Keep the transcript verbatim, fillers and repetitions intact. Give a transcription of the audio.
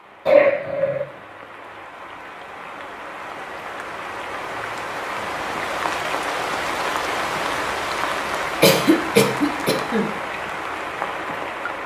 (no speech)